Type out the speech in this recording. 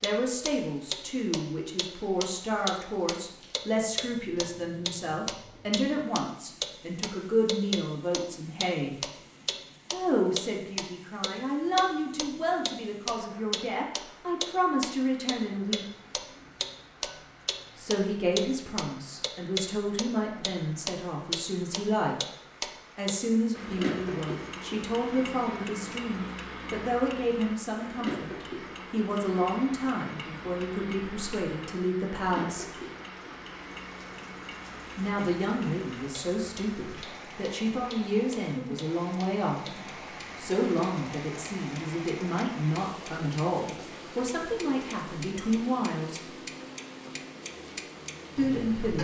There were stables, too, which his poor starved horse, less scrupulous than himself, entered at once, and took a good meal of oats and hay. "Oh," said Beauty, crying, "I love you too well to be the cause of your death. I promise to return in a week." So he gave his promise, and was told he might then set off as soon as he liked. As soon as Beauty woke, she told her father this dream, but though it gave him some comfort, he was a long time before he could be persuaded to leave the palace. Now the young lady was so stupid that she thought a year's end was a long way off, so long that it seemed as if it might not come at all, or something might happen between whiles. Good and Phineas